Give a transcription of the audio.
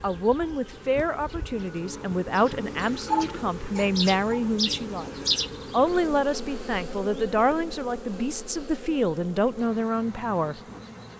A woman with fair opportunities and without an absolute hump may marry whom she likes. Only let us be thankful that the Darlings are like the beasts of the field and don't know their own power.